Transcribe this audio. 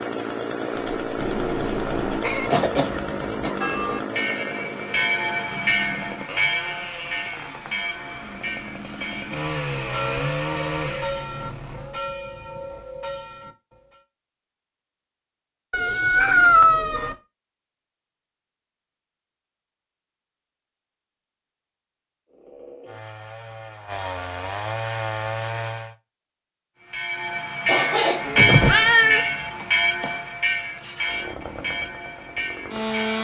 (no speech)